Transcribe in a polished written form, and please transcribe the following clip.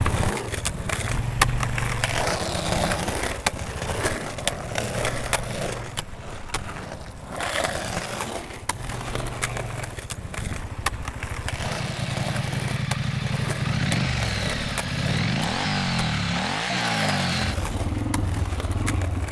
(no speech)